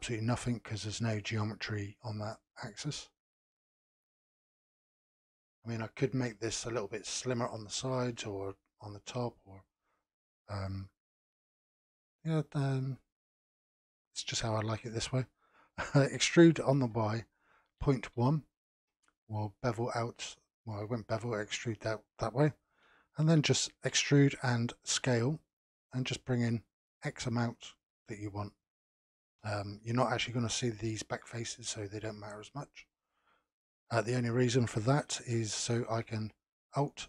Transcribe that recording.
absolutely nothing because there's no geometry on that axis. I mean, I could make this a little bit slimmer on the sides or on the top, or it's just how I like it this way. Extrude on the Y, 0.1, or bevel out. Well, I won't bevel, extrude that way, and then just extrude and scale, and just bring in X amount that you want. You're not actually going to see these back faces, so they don't matter as much. The only reason for that is so I can Alt